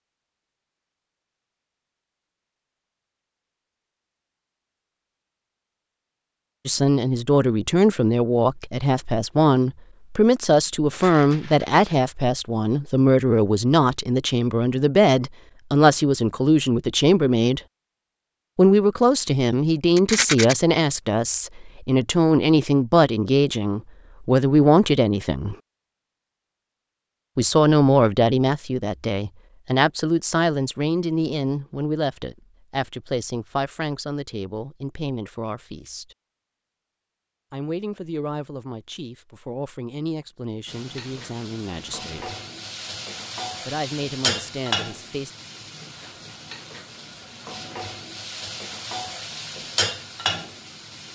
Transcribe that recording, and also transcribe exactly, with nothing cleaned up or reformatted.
and his daughter returned from their walk at half past one permits us to affirm that at half past one the murderer was not in the chamber under the bed, unless he was in collusion with the chambermaid. When we were close to him, he deigned to see us and asked us, in a tone anything but engaging, whether we wanted anything. We saw no more of Daddy Matthew that day, and absolute silence reigned in the inn when we left it, after placing five francs on the table in payment for our feast. I am waiting for the arrival of my chief before offering any explanation to the examining magistrate. But I've made him understand that his face...